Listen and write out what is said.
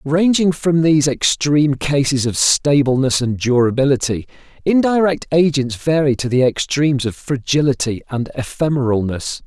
Ranging from these extreme cases of stableness and durability, indirect agents vary to the extremes of fragility and ephemeralness.